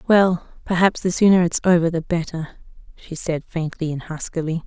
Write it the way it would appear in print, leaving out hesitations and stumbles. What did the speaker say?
"Well, perhaps the sooner it's over the better," she said faintly and huskily.